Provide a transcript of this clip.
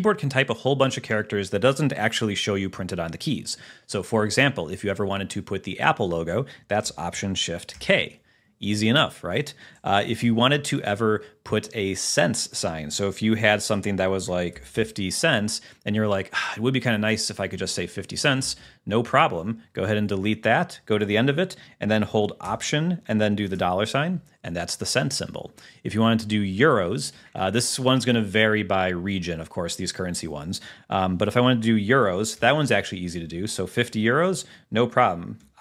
keyboard can type a whole bunch of characters that doesn't actually show you printed on the keys. So for example, if you ever wanted to put the Apple logo, that's Option-Shift-K. Easy enough, right? If you wanted to ever put a cents sign, so if you had something that was like 50 cents and you're like, it would be kind of nice if I could just say 50 cents, no problem. Go ahead and delete that, go to the end of it, and then hold Option and then do the $, and that's the cent symbol. If you wanted to do euros, this one's going to vary by region, of course, these currency ones. But if I wanted to do euros, that one's actually easy to do. So 50 euros, no problem.